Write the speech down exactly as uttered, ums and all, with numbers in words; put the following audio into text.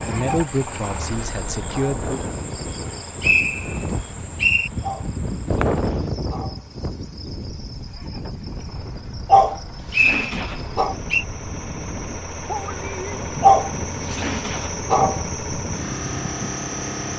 The Meadowbrook Boxes had secured